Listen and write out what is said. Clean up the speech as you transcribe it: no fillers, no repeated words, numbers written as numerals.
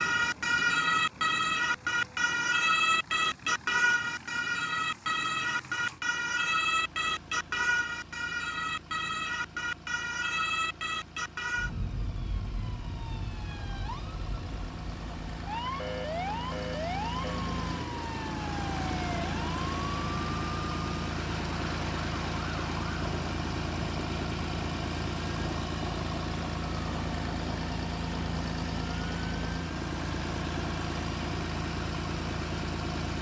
(no speech)